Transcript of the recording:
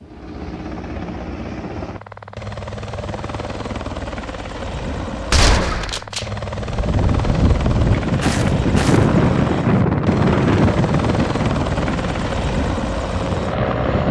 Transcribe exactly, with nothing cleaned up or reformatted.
(no speech)